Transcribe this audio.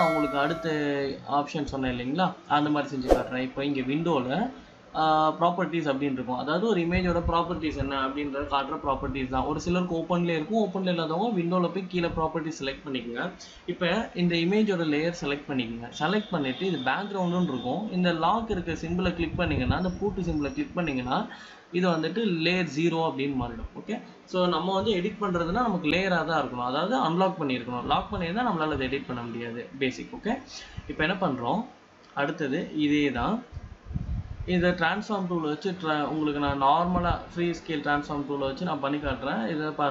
உங்களுக்கு அடுத்த ஆப்ஷன் சொன்னேன் இல்லைங்களா, அந்த மாதிரி செஞ்சு காட்டுறேன். இப்போ இங்கே விண்டோவில் ப்ராப்பர்ட்டிஸ் அப்படின்னு இருக்கும். அதாவது ஒரு இமேஜோட ப்ராப்பர்ட்டிஸ் என்ன அப்படின்றத காட்டுற ப்ராப்பர்ட்டிஸ் தான். ஒரு சிலருக்கு ஓப்பன்லேயே இருக்கும், ஓப்பன்ல இல்லாதவங்க விண்டோவில் போய் கீழே ப்ராப்பர்ட்டிஸ் செலக்ட் பண்ணிக்கோங்க. இப்போ இந்த இமேஜோட லேயர் செலக்ட் பண்ணிக்கோங்க. செலக்ட் பண்ணிவிட்டு இது பேக்ரவுண்டுன்னு இருக்கும். இந்த லாக் இருக்க சிம்பிளை கிளிக் பண்ணிங்கன்னா, அந்த பூட்டு சிம்பிளை கிளிக் பண்ணிங்கன்னா இது வந்துட்டு லேயர் 0 அப்படின்னு மாறிடும். ஓகே, ஸோ நம்ம வந்து எடிட் பண்ணுறதுனா நமக்கு லேயராக தான் இருக்கணும், அதாவது அன்லாக் பண்ணியிருக்கணும். லாக் பண்ணியிருந்தால் நம்மளால் அதை எடிட் பண்ண முடியாது, பேசிக். ஓகே, இப்போ என்ன பண்ணுறோம், அடுத்தது இதே தான். இதை ட்ரான்ஸ்ஃபார்ம் டூல் வச்சு உங்களுக்கு நான் நார்மலாக ஃப்ரீ ஸ்கேல் ட்ரான்ஸ்ஃபார்ம் டூலை வச்சு நான் பண்ணி காட்டுறேன். இதை